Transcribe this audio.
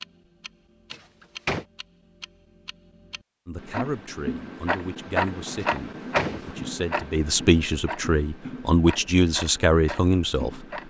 The carob tree under which Gay was sitting, which is said to be the species of tree on which Judas Iscariot hung himself,